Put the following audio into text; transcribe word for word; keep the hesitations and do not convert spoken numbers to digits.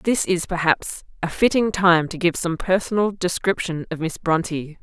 This is perhaps a fitting time to give some personal description of Miss Bronte.